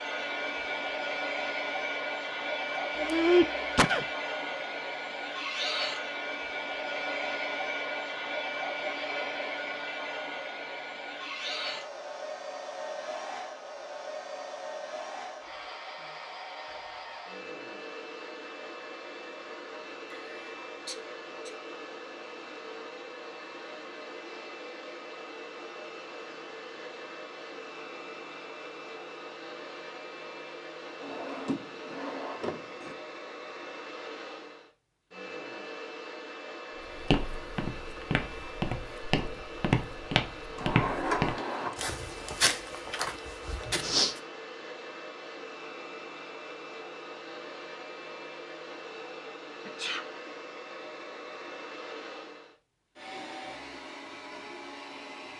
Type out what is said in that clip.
(no speech)